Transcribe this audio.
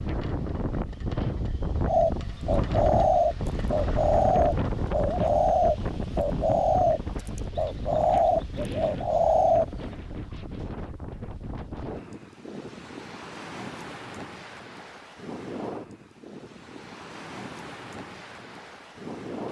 (no speech)